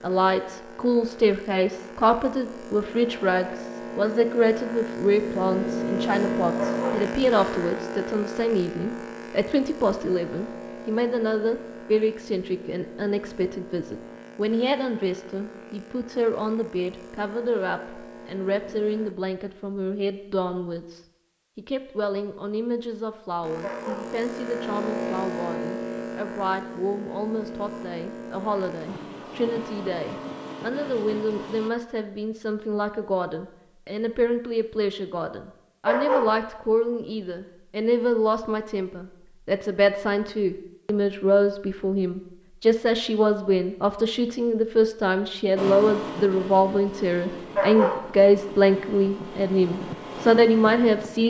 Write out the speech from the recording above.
A light, cool staircase, carpeted with rich rugs, was decorated with rare plants in china pots. It appeared afterwards that on the same evening, at 11:20, he made another very eccentric and unexpected visit. When he had undressed her, he put her on the bed, covered her up, and wrapped her in the blanket from her head downwards. He kept dwelling on images of flowers. He fancied a charming flower garden, a bright, warm, almost hot day, a holiday, Trinity Day. Under the window there must have been something like a garden, and apparently a pleasure garden. I never liked quarrelling either, and never lost my temper. That's a bad sign too. The image rose before him, just as she was when, after shooting the first time, she had lowered the revolver in terror and gazed blankly at him, so that he might have seized